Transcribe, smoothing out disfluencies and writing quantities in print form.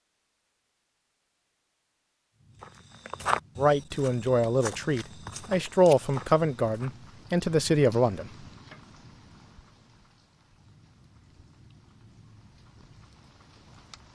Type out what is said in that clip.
Right to enjoy a little treat, I stroll from Covent Garden into the City of London.